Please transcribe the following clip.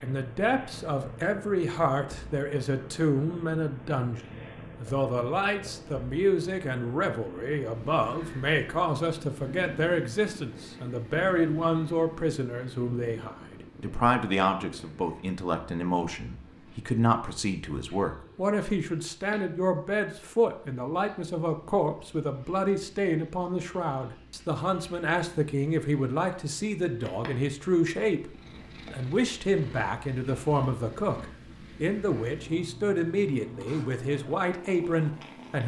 In the depths of every heart there is a tomb and a dungeon. Though the lights, the music, and revelry above may cause us to forget their existence and the buried ones or prisoners whom they hide. Deprived of the objects of both intellect and emotion, he could not proceed to his work. What if he should stand at your bed's foot in the likeness of a corpse with a bloody stain upon the shroud? The huntsman asked the king if he would like to see the dog in his true shape, and wished him back into the form of the cook, in the which he stood immediately with his white apron